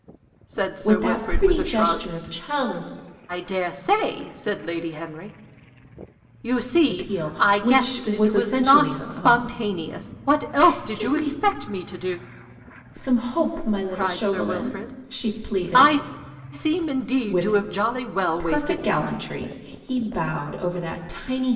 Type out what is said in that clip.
said Sir Wilfrid with a shrug. Gesture of Charles. I dare say, said Lady Henry. You see, I guessed it was not spontaneous. What else did you expect me to do? Some hope, my little Chauvelin, she pleaded. I seem indeed to have jolly well wasted gallantry. He bowed over that tiny